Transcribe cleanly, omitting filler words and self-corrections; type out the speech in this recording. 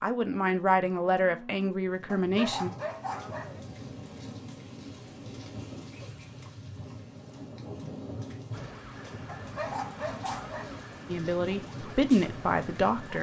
I wouldn't mind writing a letter of angry recrimination. Ability bidden it by the doctor.